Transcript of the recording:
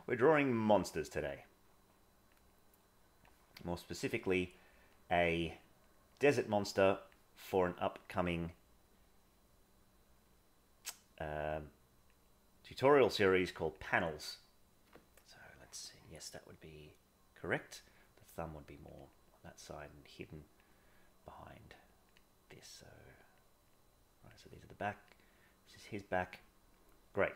We're drawing monsters today. More specifically, a desert monster for an upcoming tutorial series called Panels. So let's see, yes, that would be correct. The thumb would be more on that side and hidden behind this. So, right, so these are the back. This is his back. Great.